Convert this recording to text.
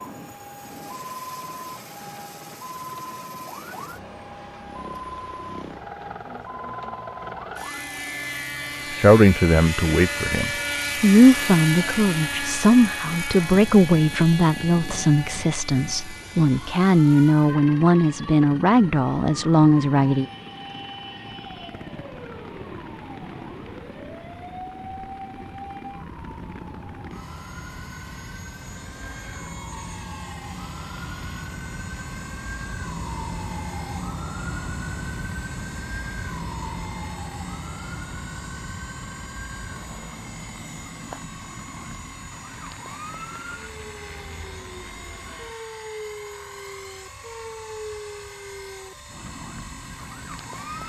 shouting to them to wait for him. You found the courage somehow to break away from that loathsome existence. One can, you know, when one has been a ragdoll as long as Raggedy.